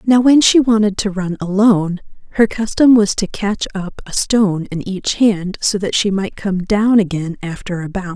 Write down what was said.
Now when she wanted to run alone, her custom was to catch up a stone in each hand so that she might come down again after a bounce.